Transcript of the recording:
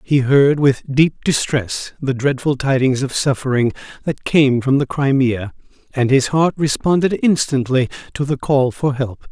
He heard with deep distress the dreadful tidings of suffering that came from the Crimea, and his heart responded instantly to the call for help.